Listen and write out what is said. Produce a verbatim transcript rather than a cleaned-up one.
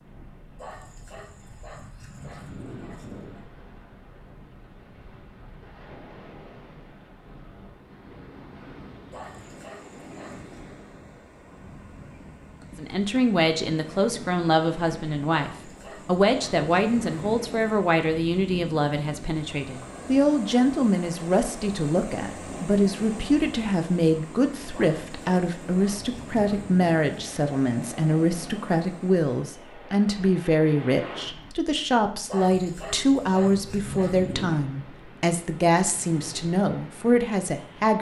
An entering wedge in the close-grown love of husband and wife. A wedge that widens and holds forever wider the unity of love it has penetrated. The old gentleman is rusty to look at, but is reputed to have made good thrift out of aristocratic marriage settlements and aristocratic wills, and to be very rich. To the shops lighted two hours before their time, as the gas seems to know, for it has a haggard